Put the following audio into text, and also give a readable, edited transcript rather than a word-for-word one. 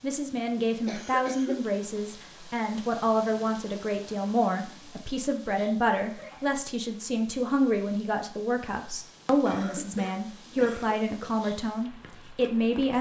Mrs. Man gave him 1,000 embraces, and, what Oliver wanted a great deal more, a piece of bread and butter, lest he should seem too hungry when he got to the workhouse. "Oh, well, Mrs. Man," he replied in a calmer tone, "it may be as